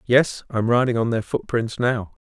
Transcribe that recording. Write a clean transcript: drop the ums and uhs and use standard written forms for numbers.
Yes, I'm riding on their footprints now.